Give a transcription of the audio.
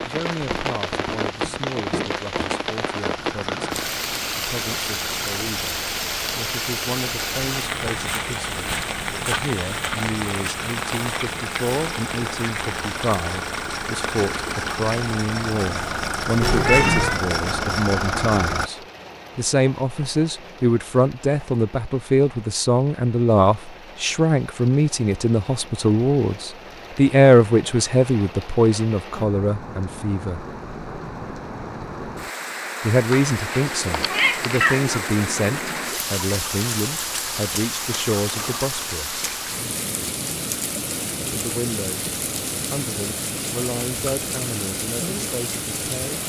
is only a part of one of the smallest of Russia's 48 provinces, the province of Taurida, yet it is one of the famous places of history, for here, in the years 1854 and 1855, was fought the Crimean War, one of the greatest wars of modern times. The same officers who would front death on the battlefield with a song and a laugh shrank from meeting it in the hospital wards, the air of which was heavy with the poison of cholera and fever. We had reason to think so, for the things had been sent, had left England, had reached the shores of the Bosphorus. The windows, under them, were lying dead animals in every state of decay